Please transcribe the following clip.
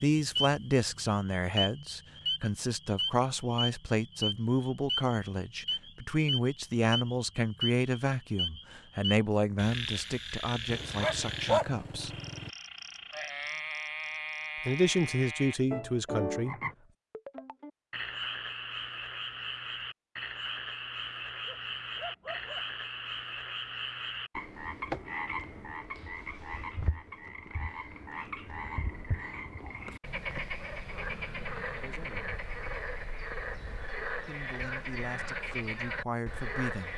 These flat discs on their heads consist of crosswise plates of movable cartilage, between which the animals can create a vacuum, enabling them to stick to objects like suction cups. In addition to his duty to his country, elastic fluid required for breathing.